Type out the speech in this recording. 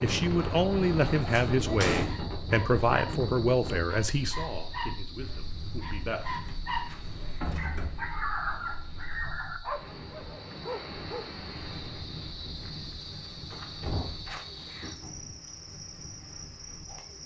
If she would only let him have his way, and provide for her welfare as he saw, in his wisdom, would be best.